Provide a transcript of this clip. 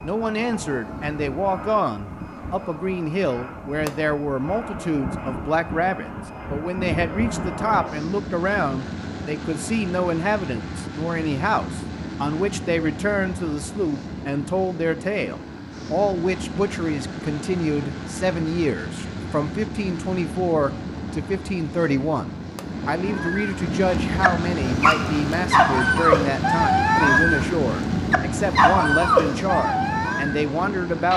No one answered, and they walked on, up a green hill, where there were multitudes of black rabbits. But when they had reached the top and looked around, they could see no inhabitants, nor any house, on which they returned to the sloop and told their tale. All which butcheries continued 7 years, from 1524 to 1531. I leave the reader to judge how many might be massacred during that time. They went ashore, except one left in charge, and they wandered about